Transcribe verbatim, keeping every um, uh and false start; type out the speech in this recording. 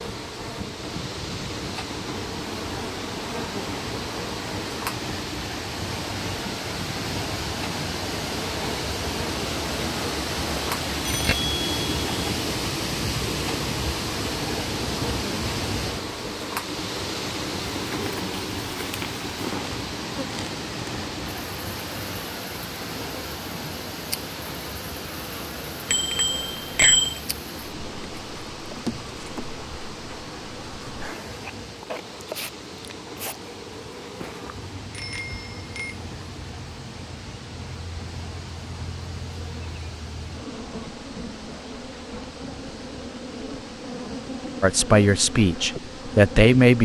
By your speech, that they may be